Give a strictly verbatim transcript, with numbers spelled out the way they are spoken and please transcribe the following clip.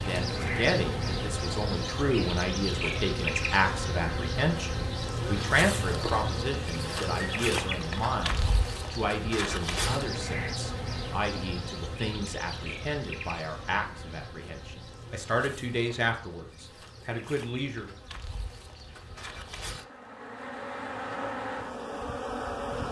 and forgetting that this was only true when ideas were taken as acts of apprehension, we transferred propositions that ideas are in the mind to ideas in the other sense, that is to the things apprehended by our acts of apprehension. I started two days afterwards, had a good leisure.